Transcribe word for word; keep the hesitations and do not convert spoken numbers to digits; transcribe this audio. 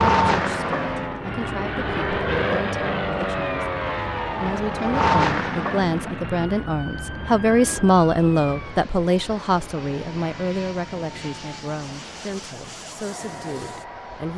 I contrived to peep through the gray terror of the trees. And as we turned the corner, we glanced at the Brandon Arms. How very small and low that palatial hostelry of my earlier recollections had grown, gentle, so subdued.